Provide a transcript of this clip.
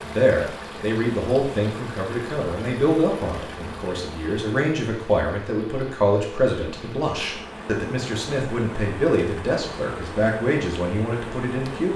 There, they read the whole thing from cover to cover, and they build up on it, in the course of years, a range of acquirement that would put a college president to the blush. That Mr. Smith wouldn't pay Billy, the desk clerk, his back wages when he wanted to put it in Cuba.